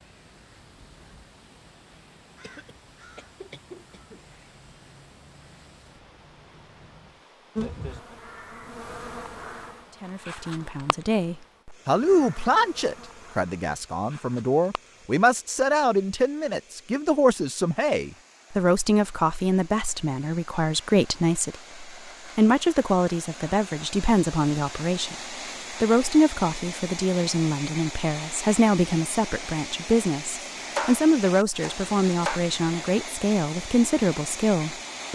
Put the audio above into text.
10 or 15 pounds a day. Halloo, Planchet! Cried the Gascon from the door. We must set out in 10 minutes. Give the horses some hay. The roasting of coffee in the best manner requires great nicety, and much of the qualities of the beverage depends upon the operation. The roasting of coffee for the dealers in London and Paris has now become a separate branch of business, and some of the roasters perform the operation on a great scale with considerable skill.